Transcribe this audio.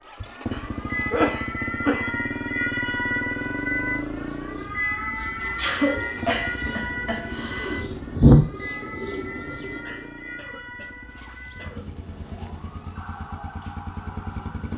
(no speech)